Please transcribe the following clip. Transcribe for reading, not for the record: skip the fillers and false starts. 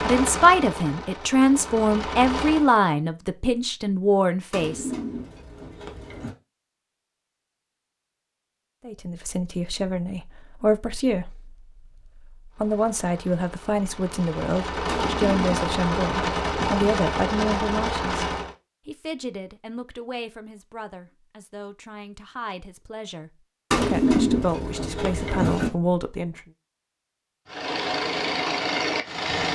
But in spite of him, it transformed every line of the pinched and worn face. In the vicinity of Cheverny or of Bracieux. On the one side you will have the finest woods in the world, which join those of Chambord. On the other, admirable marshes. He fidgeted and looked away from his brother, as though trying to hide his pleasure. Cat pushed a bolt which displaced a panel and walled up the entrance.